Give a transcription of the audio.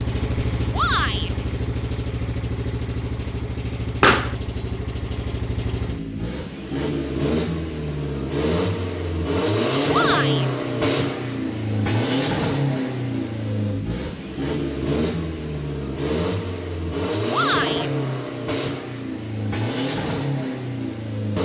Why? Why? Why?